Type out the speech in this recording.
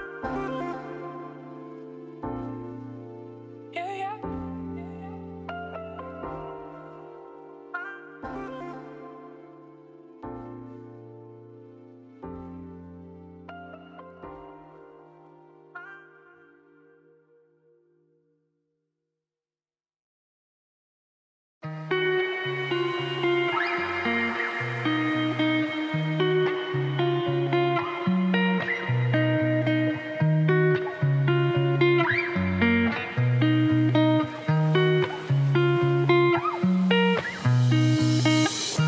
(no speech)